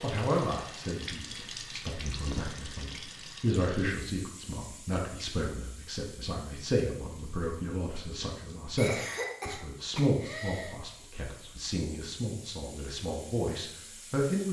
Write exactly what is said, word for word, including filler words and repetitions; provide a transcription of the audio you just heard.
However, said he, stopping for a microphone, these are official secrets, Mom, not to be spoken of, except, as I may say, among the parochial officers such as ourselves. As for the smallest of all possible kettles, with seemingly a small song in a small voice, her